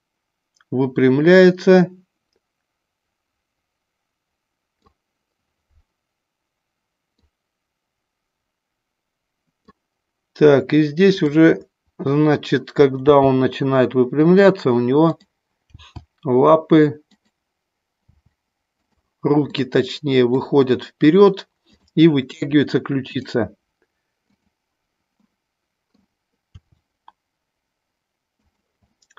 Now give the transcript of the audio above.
выпрямляется. Так, и здесь уже, значит, когда он начинает выпрямляться, у него лапы, руки точнее, выходят вперед и вытягивается ключица.